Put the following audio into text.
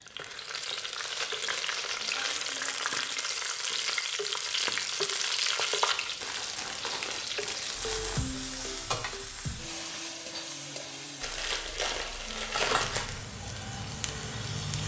(no speech)